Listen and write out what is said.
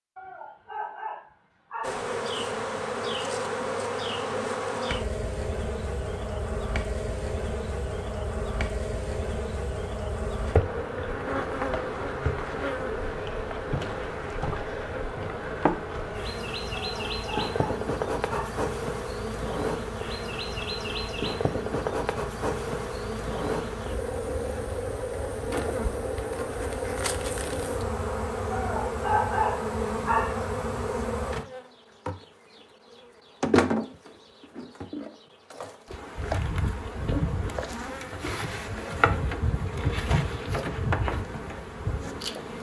(no speech)